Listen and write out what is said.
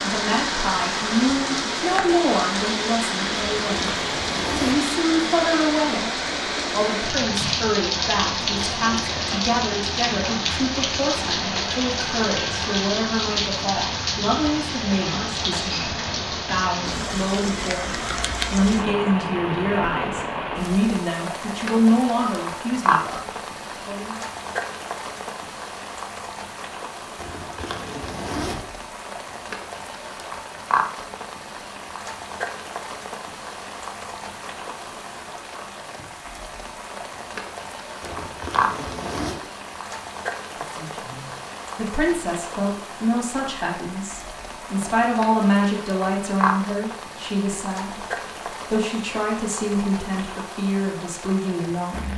The magpie knew no more than lesson they learned, and he soon fluttered away, while the prince hurried back to his castle to gather together a troop of horsemen full of courage for whatever might befall. Loveliest of maidens, his name, bowed low before him. Let me gaze into your dear eyes, and read in them that you will no longer refuse me love. The princess felt no such happiness. In spite of all the magic delights around her, she was sad, though she tried to seem content for fear of displeasing the gnome.